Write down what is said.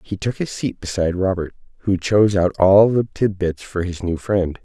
He took his seat beside Robert, who chose out all the tidbits for his new friend.